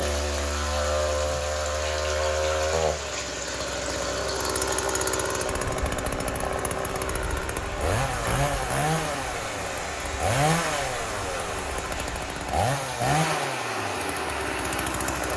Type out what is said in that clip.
(no speech)